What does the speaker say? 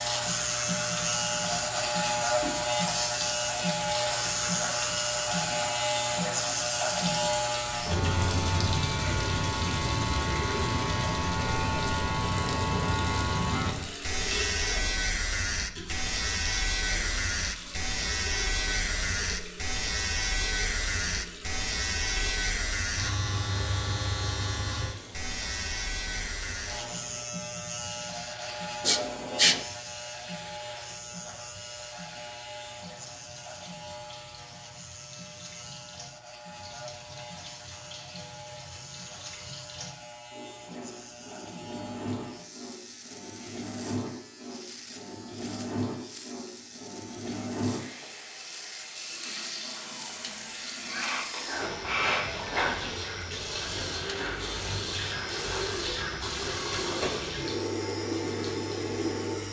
(no speech)